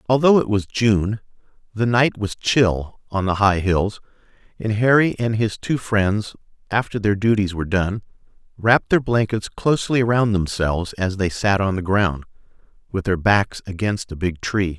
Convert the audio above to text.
Although it was June, the night was chill on the high hills, and Harry and his 2 friends, after their duties were done, wrapped their blankets closely around themselves as they sat on the ground, with their backs against a big tree.